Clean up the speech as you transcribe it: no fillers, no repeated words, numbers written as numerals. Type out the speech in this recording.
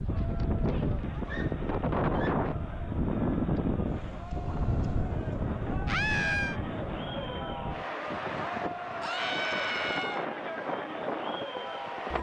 (no speech)